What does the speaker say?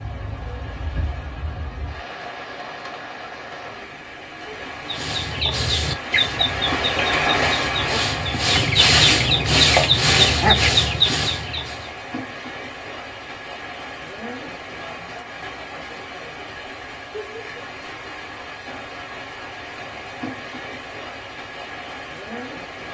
(no speech)